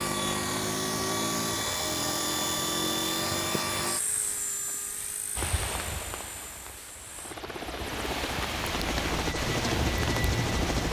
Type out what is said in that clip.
(no speech)